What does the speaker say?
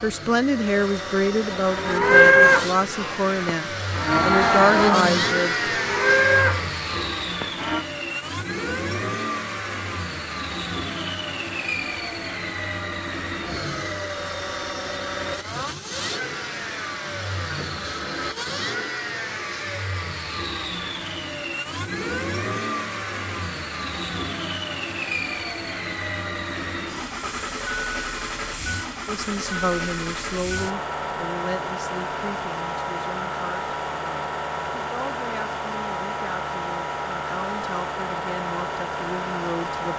Her splendid hair was braided about her head with glossy coronet, and her dark eyes were about him were slowly but relentlessly creeping into his own heart and mind. It was a dull grey afternoon a week afterward when Allan Telford again walked up the riven road to the